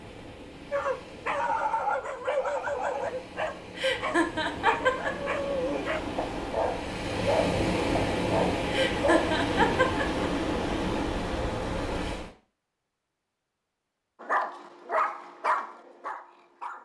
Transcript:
(no speech)